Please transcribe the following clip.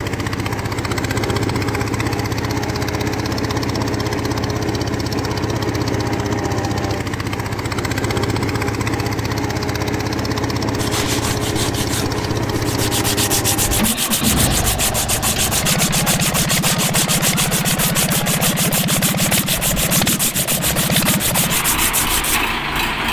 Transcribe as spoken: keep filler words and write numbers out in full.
(no speech)